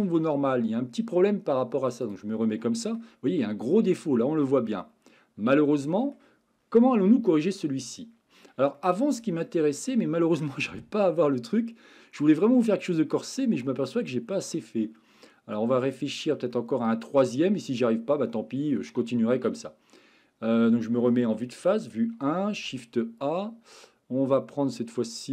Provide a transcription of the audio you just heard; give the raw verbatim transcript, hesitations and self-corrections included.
nouveau normal. Il y a un petit problème par rapport à ça. Donc je me remets comme ça. Vous voyez, il y a un gros défaut. Là, on le voit bien. Malheureusement, comment allons-nous corriger celui-ci? Alors avant, ce qui m'intéressait, mais malheureusement, je n'arrive pas à voir le truc. Je voulais vraiment vous faire quelque chose de corsé, mais je m'aperçois que je n'ai pas assez fait. Alors on va réfléchir peut-être encore à un troisième. Et si j'y arrive pas, bah, tant pis, je continuerai comme ça. Euh, donc je me remets en vue de face. Vue un, Shift A. On va prendre cette fois-ci